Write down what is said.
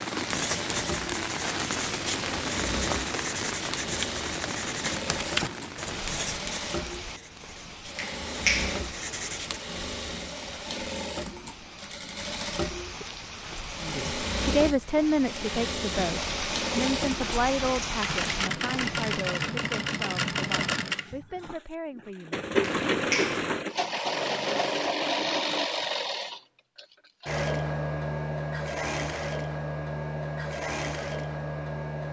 He gave us 10 minutes to take to the boat, and then sent a blighted old packet and a fine cargo of crystal shells to remark, "We've been preparing for you, mister."